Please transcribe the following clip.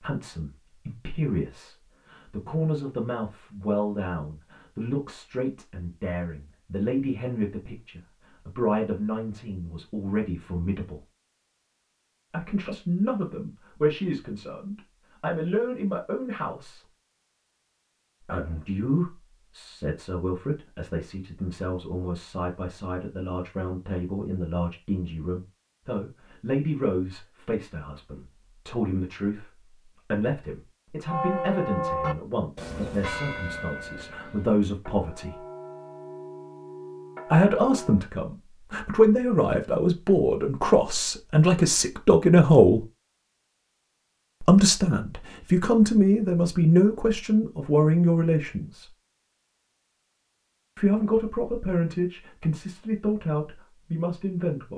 handsome, imperious. The corners of the mouth well down, the look straight and daring. The Lady Henry of the picture, a bride of 19, was already formidable. I can trust none of them where she is concerned. I am alone in my own house. And you? Said Sir Wilfrid, as they seated themselves almost side by side at the large round table in the large dingy room. Though Lady Rose faced her husband, told him the truth, and left him. It had been evident to him at once that their circumstances were those of poverty. I had asked them to come, but when they arrived I was bored and cross, and like a sick dog in a hole. Understand, if you come to me, there must be no question of worrying your relations. If you haven't got a proper parentage consistently thought out, we must invent one.